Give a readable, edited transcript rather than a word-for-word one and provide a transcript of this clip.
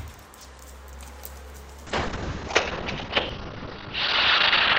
(no speech)